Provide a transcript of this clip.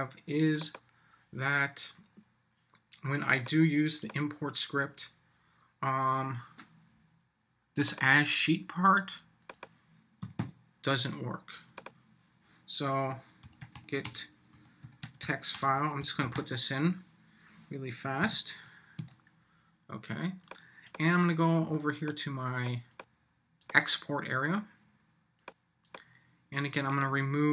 is that when I do use the import script, this as sheet part doesn't work. So get text file. I'm just going to put this in really fast. Okay. And I'm going to go over here to my export area. And again, I'm going to remove